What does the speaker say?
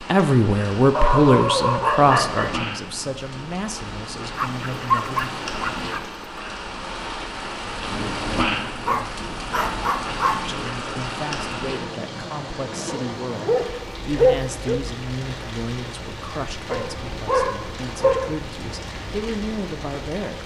Everywhere were pillars and cross archings of such a massiveness as one had never before. The vast weight of that complex city world, even as these anemic millions were crushed by its complexity and such crudities, they were nearer the barbaric